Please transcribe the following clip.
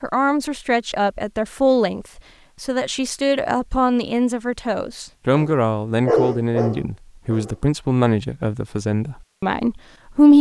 Her arms were stretched up at their full length, so that she stood upon the ends of her toes. Joam Garral then called in an Indian, who was the principal manager of the fazenda, whom he